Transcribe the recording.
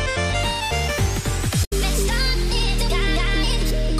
(no speech)